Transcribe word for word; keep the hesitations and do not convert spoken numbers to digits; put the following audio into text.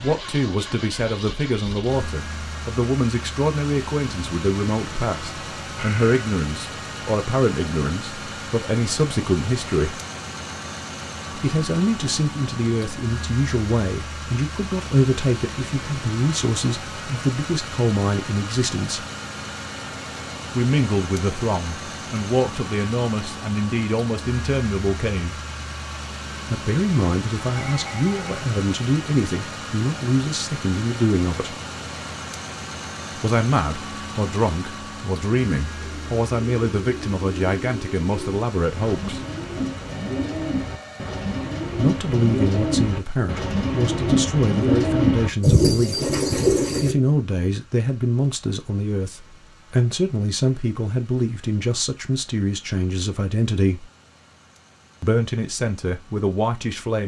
What too was to be said of the figures on the water, of the woman's extraordinary acquaintance with the remote past, and her ignorance, or apparent ignorance, of any subsequent history? It has only to sink into the earth in its usual way, and you could not overtake it if you had the resources of the biggest coal mine in existence. We mingled with the throng, and walked up the enormous and indeed almost interminable cave. But bear in mind that if I ask you or Adam to do anything, do not lose a second in the doing of it. Was I mad, or drunk, or dreaming, or was I merely the victim of a gigantic and most elaborate hoax? Not to believe in what seemed apparent was to destroy the very foundations of belief. Yet in old days there had been monsters on the earth, and certainly some people had believed in just such mysterious changes of identity. Burnt in its centre, with a whitish flame